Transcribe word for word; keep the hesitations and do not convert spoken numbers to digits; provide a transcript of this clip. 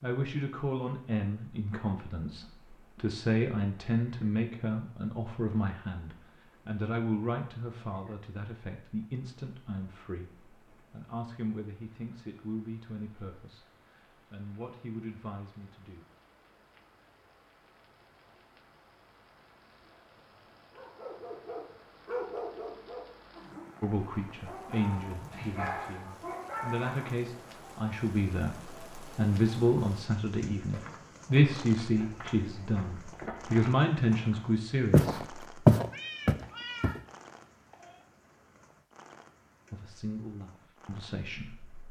I wish you to call on M in confidence, to say I intend to make her an offer of my hand, and that I will write to her father to that effect the instant I am free, and ask him whether he thinks it will be to any purpose, and what he would advise me to do. Horrible creature, angel, divinity. In the latter case, I shall be there, and visible on Saturday evening. This, you see, she has done, because my intentions grew serious. Of a single love conversation.